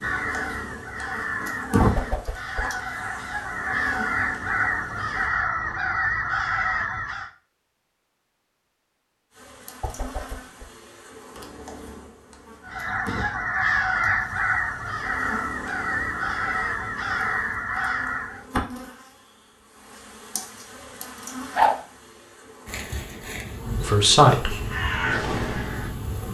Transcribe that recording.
First sight.